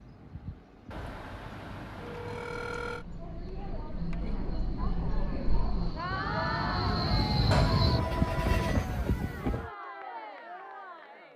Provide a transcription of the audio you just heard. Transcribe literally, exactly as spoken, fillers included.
(no speech)